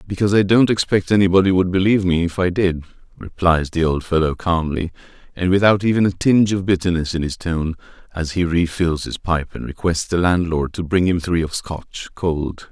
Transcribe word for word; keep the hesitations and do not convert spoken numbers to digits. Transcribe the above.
"Because I don't expect anybody would believe me if I did," replies the old fellow calmly, and without even a tinge of bitterness in his tone, as he refills his pipe and requests the landlord to bring him three of Scotch, cold.